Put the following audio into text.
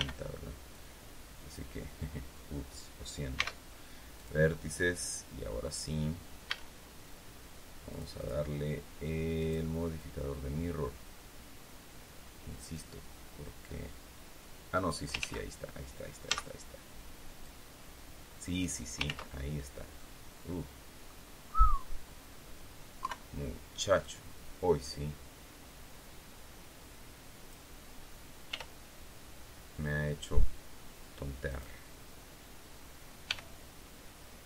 cuenta, ¿verdad? Así que, ups, lo siento. Vértices, y ahora sí. Vamos a darle el modificador de mirror. Insisto, porque... Ah, no, sí, ahí está. Sí, ahí está. Muchacho, hoy sí. Me ha hecho tontear.